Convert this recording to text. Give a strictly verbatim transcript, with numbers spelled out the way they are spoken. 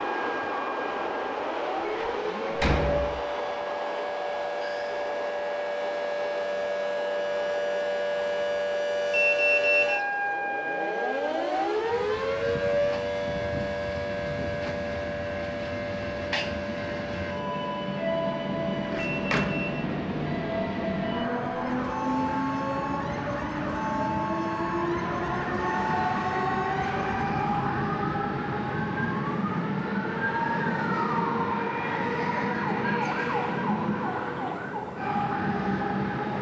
(no speech)